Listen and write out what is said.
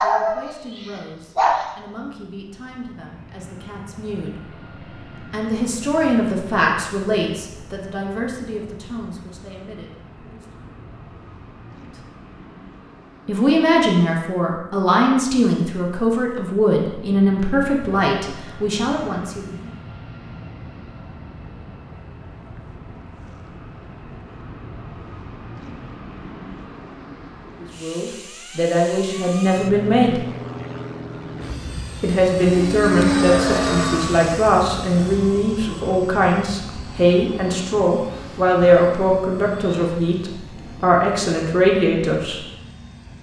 They were placed in rows, and a monkey beat time to them as the cats mewed. And the historian of the facts relates that the diversity of the tones which they emitted. If we imagine, therefore, a lion stealing through a covert of wood in an imperfect light, we shall at once see this world that I wish had never been made. It has been determined that substances like grass and green leaves of all kinds, hay and straw, while they are poor conductors of heat, are excellent radiators.